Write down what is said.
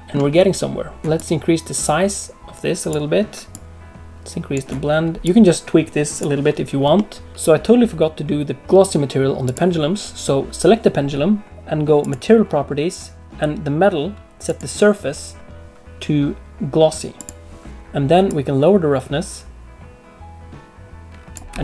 and we're getting somewhere. Let's increase the size of this a little bit. Let's increase the blend. You can just tweak this a little bit if you want. So I totally forgot to do the glossy material on the pendulums. So select the pendulum and go material properties, and the metal, set the surface to glossy. And then we can lower the roughness